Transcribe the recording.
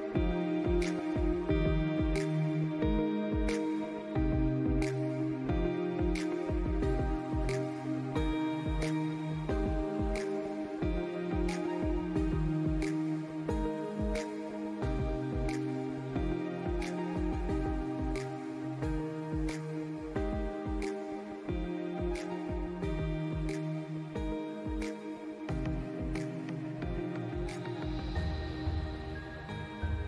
(no speech)